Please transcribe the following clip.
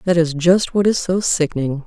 That is just what is so sickening.